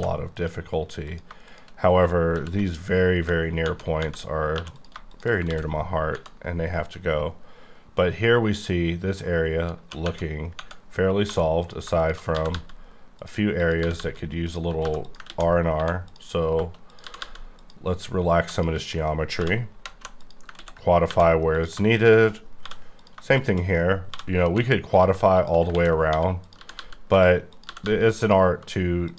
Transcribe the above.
a lot of difficulty. However, these very, very near points are very near to my heart, and they have to go. But here we see this area looking fairly solved, aside from a few areas that could use a little R&R. So let's relax some of this geometry, quantify where it's needed. Same thing here. You know, we could quantify all the way around, but it's an art to